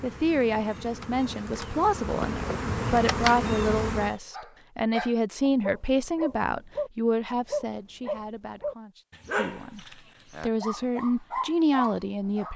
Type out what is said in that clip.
The theory I have just mentioned was plausible enough, but it brought her little rest, and if you had seen her pacing about you would have said she had a bad conscience. There was a certain geniality in the appearance.